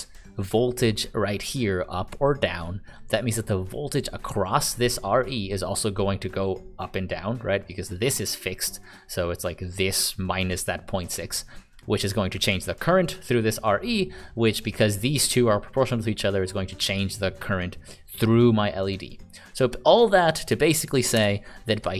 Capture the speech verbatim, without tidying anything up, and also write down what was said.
voltage right here up or down, that means that the voltage across this R E is also going to go up and down, right? Because this is fixed. So it's like this minus that zero point six, which is going to change the current through this R E, which, because these two are proportional to each other, is going to change the current through my L E D. So all that to basically say that by